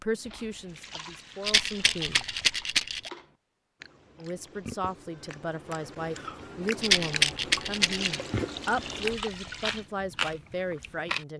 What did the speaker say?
persecutions of these quarrelsome queens. Whispered softly to the butterfly's wife, "Little woman, come here." Up flew the butterfly's wife, very frightened and